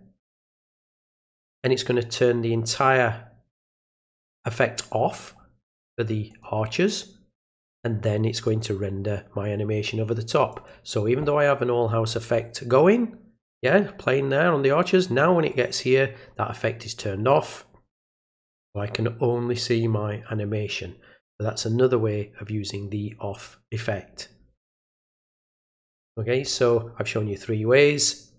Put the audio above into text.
and it's going to turn the entire effect off for the archers, and then it's going to render my animation over the top. So even though I have an all house effect going, yeah, playing there on the archers, now when it gets here, that effect is turned off. I can only see my animation. So that's another way of using the off effect. Okay, so I've shown you 3 ways.